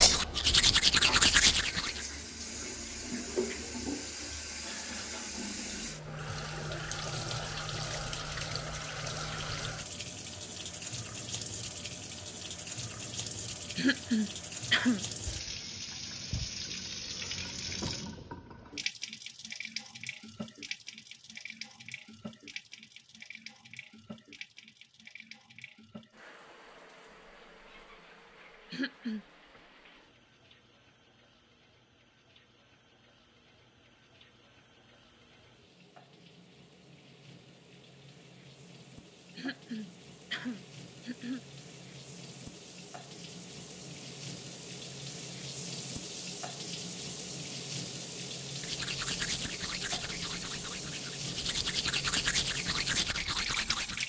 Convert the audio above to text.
(no speech)